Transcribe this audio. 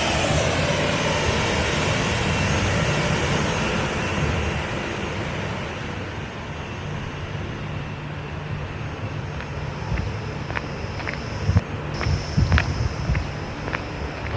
(no speech)